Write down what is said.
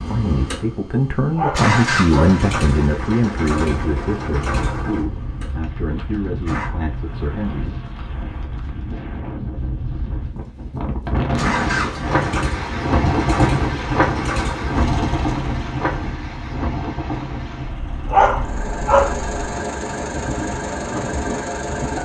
Finally, Stapleton turned upon his heel and beckoned in a peremptory way to his sister, who, after an irresolute glance at Sir Henry,